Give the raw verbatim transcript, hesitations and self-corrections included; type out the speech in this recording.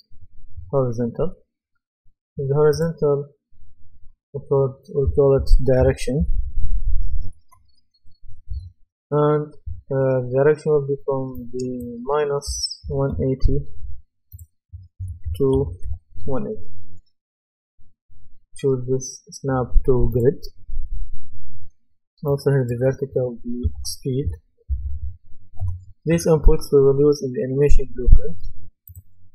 horizontal. In the horizontal, we'll call it, we'll call it direction, and uh, direction will be from the minus one eighty to one eighty. Choose this snap to grid. Also here the vertical, the speed. These inputs we will use in the animation blueprint.